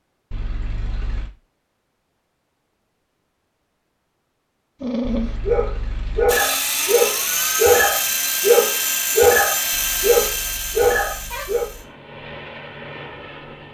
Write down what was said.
(no speech)